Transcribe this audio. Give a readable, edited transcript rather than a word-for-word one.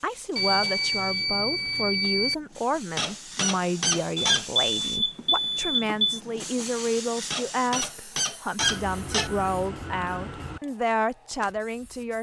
I see well that you are both for use and ornament, my dear young lady. What tremendously is a riddle, you ask? Humpty Dumpty growled out. They're chattering to your